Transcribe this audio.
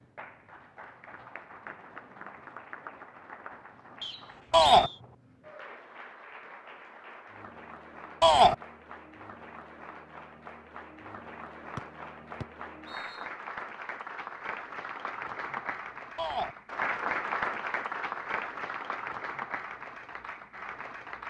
Oh! Oh!